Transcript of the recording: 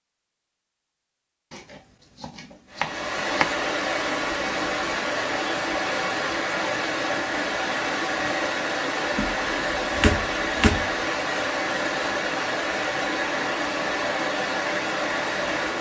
(no speech)